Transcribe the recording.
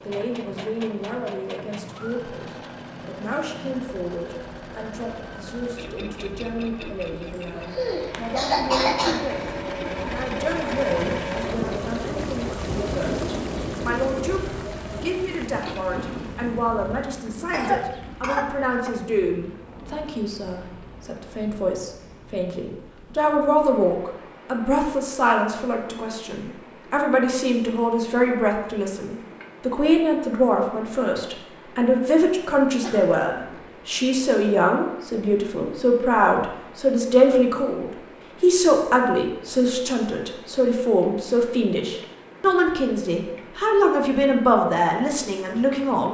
The lady was leaning wearily against the bulkhead, but now she came forward and dropped the saucer into the down pillow with the line, "Madame de Tigre." "I don't know as we have done anything accursed. My Lord Duke, give me the death warrant, and while Her Majesty signs it, I will pronounce his doom." "Thank you, sir," said the faint voice, faintly, "but I would rather walk." A breathless silence followed the question. Everybody seemed to hold his very breath to listen. The Queen and the dwarf went first, and a vivid contrast they were. She so young, so beautiful, so proud, so disdainfully cold. He so ugly, so stunted, so deformed, so fiendish. "Norman Kingsley, how long have you been above there, listening and looking on?"